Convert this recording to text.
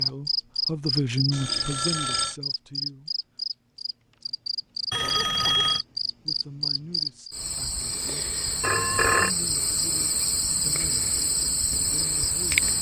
detail of the vision which presented itself to you with the minutest accuracy.